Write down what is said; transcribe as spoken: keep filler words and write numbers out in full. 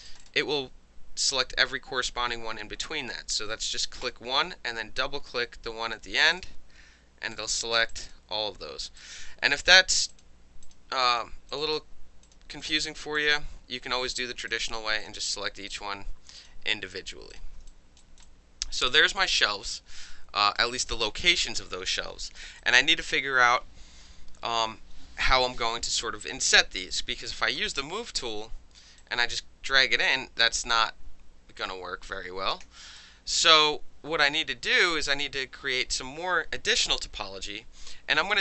it will select every corresponding one in between that. So let's just click one and then double click the one at the end, and it'll select all of those. And if that's uh, a little confusing for you, you can always do the traditional way and just select each one individually. So there's my shelves, uh, at least the locations of those shelves, and I need to figure out um, how I'm going to sort of inset these, because if I use the move tool and I just drag it in, that's not going to work very well. So what I need to do is I need to create some more additional topology, and I'm going to